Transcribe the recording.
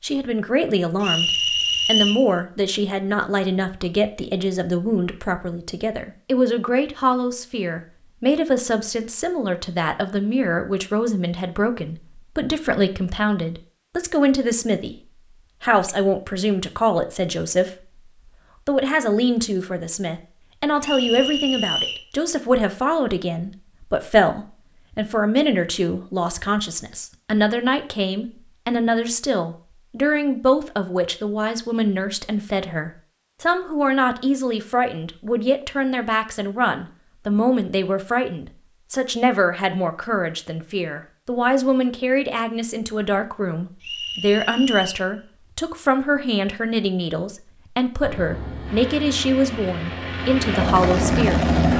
She had been greatly alarmed, and the more that she had not light enough to get the edges of the wound properly together. It was a great hollow sphere, made of a substance similar to that of the mirror which Rosamond had broken, but differently compounded. "Let's go into the smithy. House I won't presume to call it," said Joseph, "though it has a lean-to for the smith, and I'll tell you everything about it." Joseph would have followed again, but fell, and for a minute or two lost consciousness. Another night came, and another still, during both of which the wise woman nursed and fed her. Some who are not easily frightened would yet turn their backs and run the moment they were frightened. Such never had more courage than fear. The wise woman carried Agnes into a dark room, there undressed her, took from her hand her knitting needles, and put her, naked as she was born, into the hollow sphere.